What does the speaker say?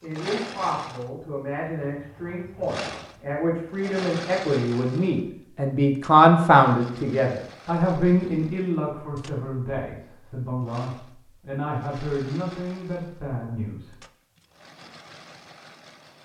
it is possible to imagine an extreme point at which freedom and equity would meet and be confounded together. I have been in ill luck for several days, said Bongrand, and I have heard nothing but bad news.